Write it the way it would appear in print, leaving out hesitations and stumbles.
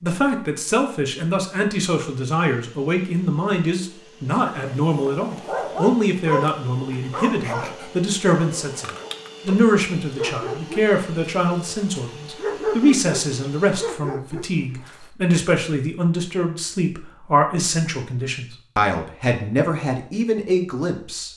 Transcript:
The fact that selfish and thus antisocial desires awake in the mind is not abnormal at all, only if they are not normally inhibiting the disturbance sets in. The nourishment of the child, the care for the child's sense organs, the recesses and the rest from fatigue, and especially the undisturbed sleep are essential conditions. The child had never had even a glimpse